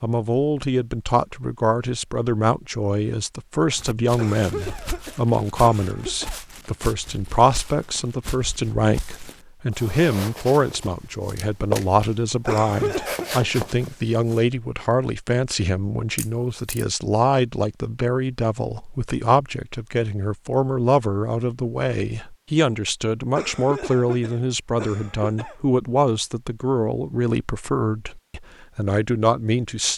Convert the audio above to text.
Of old he had been taught to regard his brother Mountjoy as the first of young men among commoners, the first in prospects and the first in rank, and to him Florence Mountjoy had been allotted as a bride. I should think the young lady would hardly fancy him when she knows that he has lied like the very devil, with the object of getting her former lover out of the way. He understood much more clearly than his brother had done who it was that the girl really preferred. And I do not mean to